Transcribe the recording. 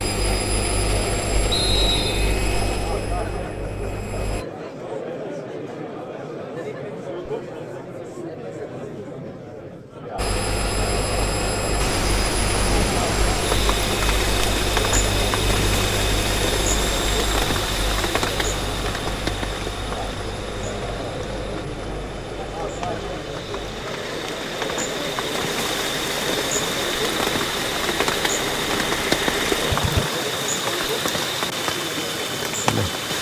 (no speech)